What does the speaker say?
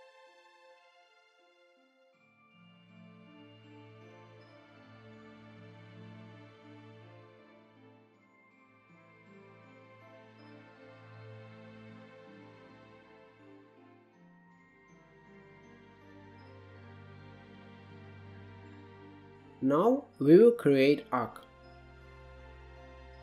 Now we will create arc.